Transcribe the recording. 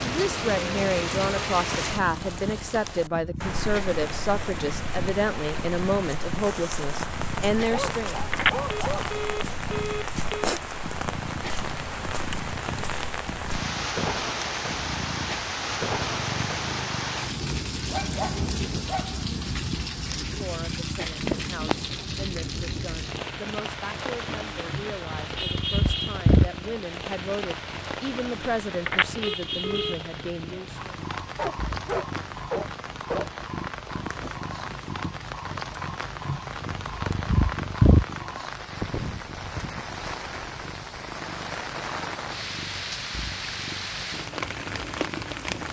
This red herring drawn across the path had been accepted by the conservative suffragists evidently in a moment of hopelessness, and their strength. Floor of the Senate and House, and this was done. The most backward member realized for the first time that women had voted. Even the president perceived that the movement had gained new strength.